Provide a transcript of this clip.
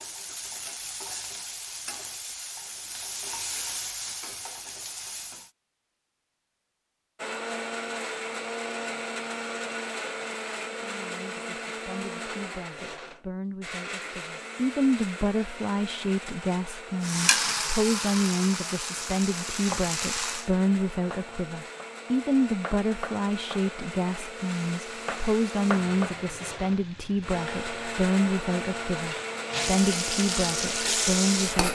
Burned without a figure. Even the butterfly-shaped gas flames posed on the ends of the suspended tea bracket burned without a quiver. Even the butterfly-shaped gas flames posed on the ends of the suspended tea bracket burned without a quiver. Suspended tea bracket burned without